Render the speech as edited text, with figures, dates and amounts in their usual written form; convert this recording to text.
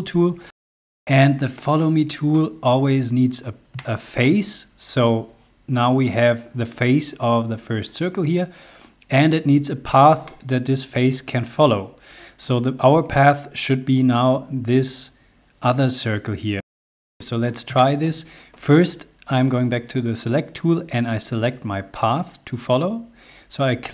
tool. And the follow me tool always needs a face. So now we have the face of the first circle here, and it needs a path that this face can follow. So our path should be now this other circle here. So let's try this. First, I'm going back to the select tool and I select my path to follow. So I click